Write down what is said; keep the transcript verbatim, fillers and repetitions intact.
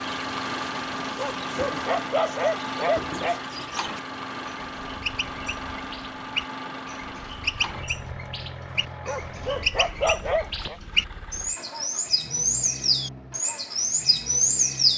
(no speech)